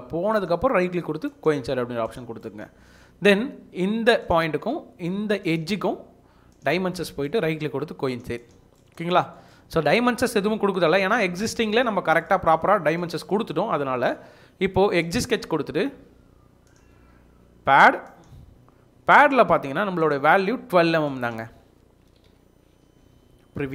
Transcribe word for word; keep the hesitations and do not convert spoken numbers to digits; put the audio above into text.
போனதுக்கப்புறம் right click கொடுத்து coincide அப்படிங்கிற ஆப்ஷன் கொடுத்துங்க. தென் இந்த பாயிண்ட்டுக்கும் இந்த எட்ஜுக்கும் டைமென்ஷன்ஸ் போயிட்டு ரைட் கிளிக் கொடுத்து கோயின்சைட். ஓகேங்களா? ஸோ டைமென்ஷன்ஸ் எதுவும் கொடுக்குதல்ல, ஏன்னா எக்ஸிஸ்டிங்கில் நம்ம கரெக்டாக ப்ராப்பராக டைமென்ஷன்ஸ் கொடுத்துட்டோம். அதனால் இப்போது எக்ஸிஸ்ட் ஸ்கெட்ச் கொடுத்துட்டு பேட் பேடில் பார்த்தீங்கன்னா நம்மளோட வேல்யூ டுவெல் எம்எம் தாங்க.